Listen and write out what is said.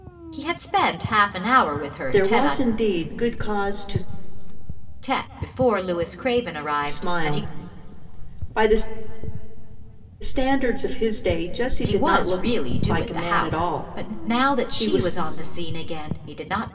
He had spent half an hour with her. There was indeed good cause to before Louis Craven arrived. Smile. By the standards of his day, Jesse did not look really like a man at all. But now that she was on the scene again, he did not